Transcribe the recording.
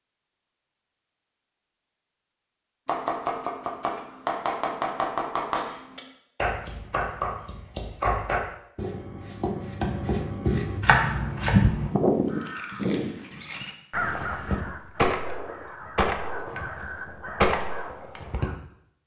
(no speech)